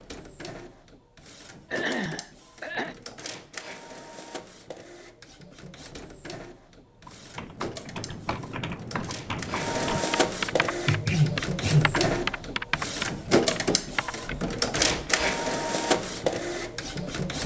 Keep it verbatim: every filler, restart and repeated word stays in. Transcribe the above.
(no speech)